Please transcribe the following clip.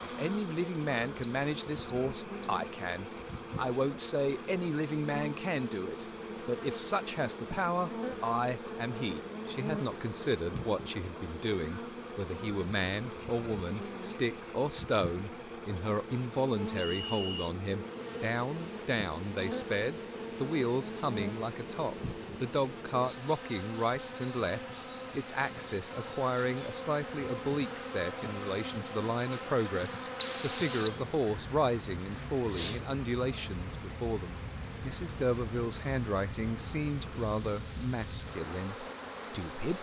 Any living man can manage this horse, I can. I won't say any living man can do it, but if such has the power, I am he. She had not considered what she had been doing, whether he were man or woman, stick or stone, in her involuntary hold on him. Down, down they sped, the wheels humming like a top, the dog-cart rocking right and left, its axis acquiring a slightly oblique set in relation to the line of progress, the figure of the horse rising and falling in undulations before them. Mrs. d'Urberville's handwriting seemed rather masculine. Stupid,